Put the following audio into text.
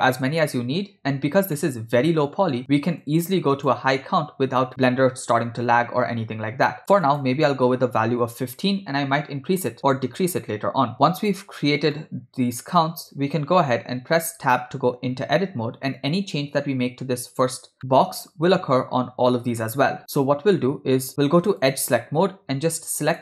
as many as you need, and because this is very low poly, we can easily go to a high count without Blender starting to lag or anything like that. For now, maybe I'll go with a value of 15 and I might increase it or decrease it later on. Once we've created these counts, we can go ahead and press tab to go into edit mode, and any change that we make to this first box will occur on all of these as well. So what we'll do is we'll go to edge select mode and just select